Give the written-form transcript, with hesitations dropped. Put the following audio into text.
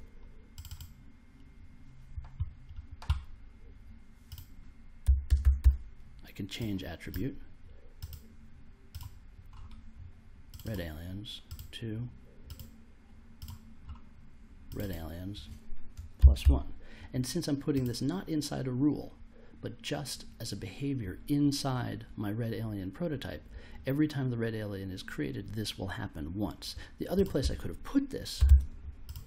I can change attribute, red aliens to red aliens +1. And since I'm putting this not inside a rule, but just as a behavior inside my red alien prototype, every time the red alien is created, this will happen once. The other place I could have put this